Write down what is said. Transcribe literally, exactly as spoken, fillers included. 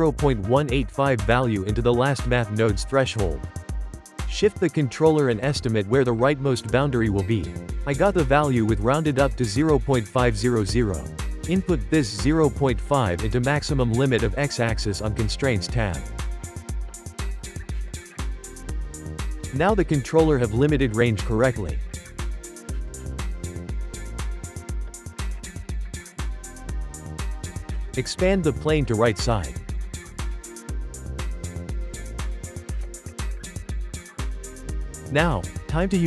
zero point one eight five value into the last math node's threshold. Shift the controller and estimate where the rightmost boundary will be. I got the value with rounded up to zero point five zero zero. Input this zero point five into maximum limit of x-axis on Constraints tab. Now the controller have limited range correctly. Expand the plane to right side. Now, time to use